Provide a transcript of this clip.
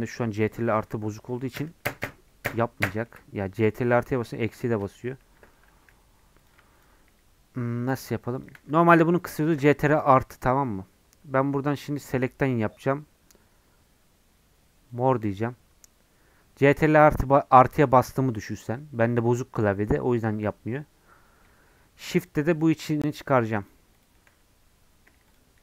Şu an CTRL artı bozuk olduğu için yapmayacak. Ya CTRL artıya basıyor, eksi de basıyor. Nasıl yapalım? Normalde bunun kısa yolu CTRL artı, tamam mı? Ben buradan şimdi select'ten yapacağım. Mor diyeceğim. CTRL artıya bastığımı düşünsen. Bende bozuk klavyede, o yüzden yapmıyor. Shift'te de bu içini çıkaracağım.